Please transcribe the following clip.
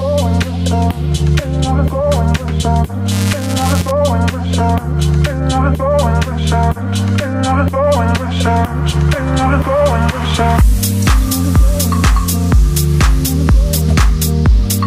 (no speech)